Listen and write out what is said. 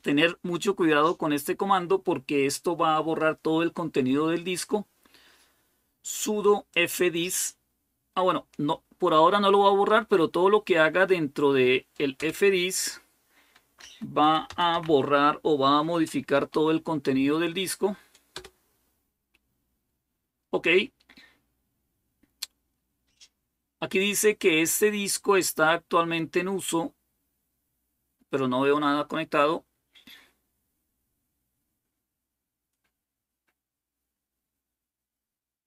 tener mucho cuidado con este comando porque esto va a borrar todo el contenido del disco. Sudo fdisk. Bueno, no, por ahora no lo va a borrar, pero todo lo que haga dentro de el fdisk va a borrar o va a modificar todo el contenido del disco. Ok. Aquí dice que este disco está actualmente en uso, pero no veo nada conectado.